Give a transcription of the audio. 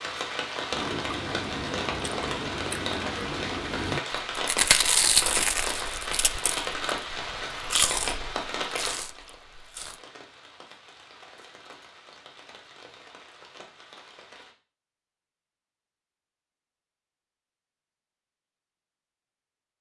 (no speech)